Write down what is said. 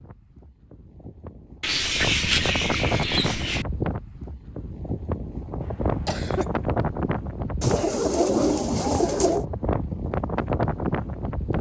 (no speech)